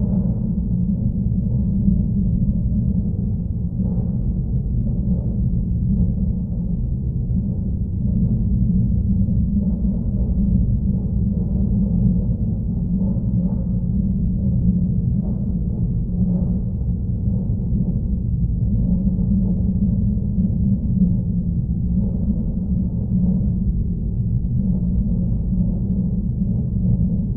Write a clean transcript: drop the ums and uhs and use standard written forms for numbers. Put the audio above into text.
(no speech)